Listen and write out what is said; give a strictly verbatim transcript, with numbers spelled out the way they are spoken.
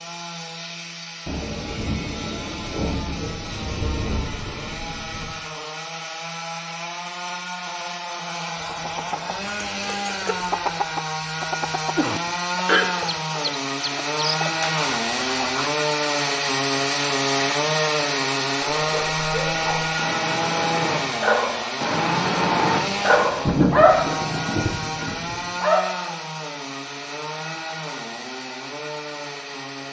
(no speech)